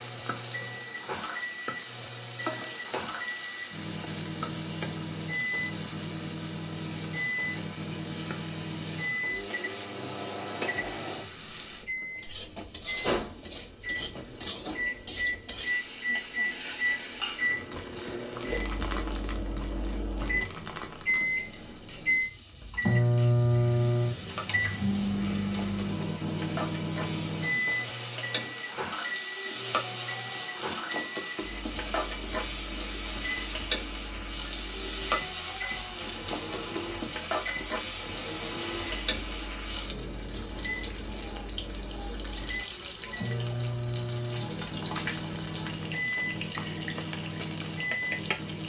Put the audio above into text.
(no speech)